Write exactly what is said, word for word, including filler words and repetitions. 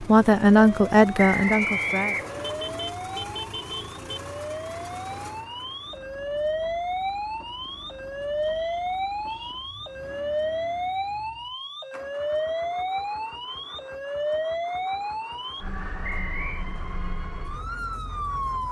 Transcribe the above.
Mother and Uncle Edgar and Uncle Fred.